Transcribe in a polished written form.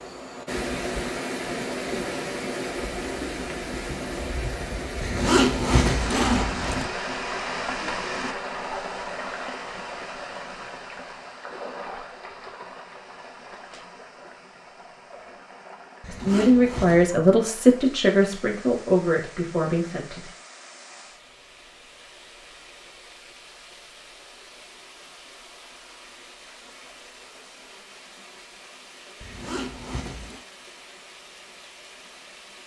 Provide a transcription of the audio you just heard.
Kneading requires a little sifted sugar sprinkled over it before being scented.